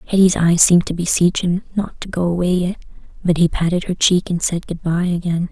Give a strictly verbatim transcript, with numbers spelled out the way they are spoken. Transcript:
Hetty's eyes seemed to beseech him not to go away yet, but he patted her cheek and said goodbye again.